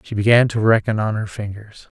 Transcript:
She began to reckon on her fingers.